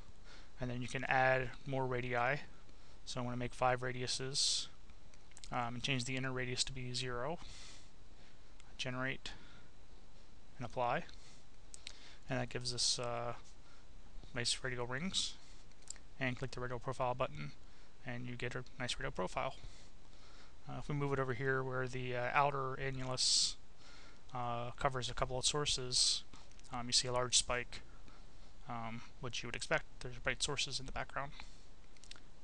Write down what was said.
and then you can add more radii. So I want to make 5 radiuses and change the inner radius to be 0. Generate and apply, and that gives us nice radial rings. And click the radial profile button and you get a nice radial profile. If we move it over here where the outer annulus covers a couple of sources, you see a large spike, which you would expect. There's bright sources in the background.